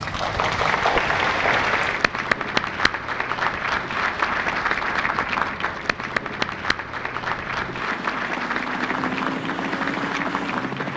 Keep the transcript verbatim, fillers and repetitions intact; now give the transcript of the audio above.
(no speech)